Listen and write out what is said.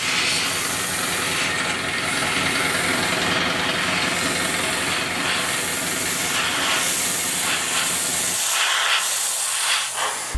(no speech)